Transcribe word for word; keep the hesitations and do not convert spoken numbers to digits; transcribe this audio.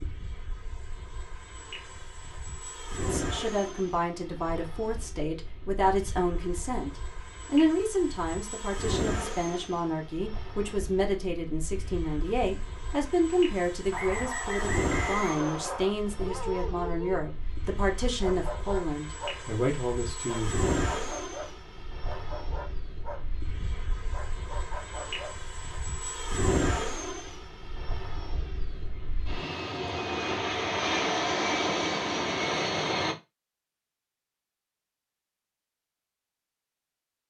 Should have combined to divide a fourth state without its own consent. And in recent times, the partition of the Spanish monarchy, which was meditated in sixteen ninety-eight, has been compared to the greatest political decline which stains the history of modern Europe, the partition of Poland. I write all this to you.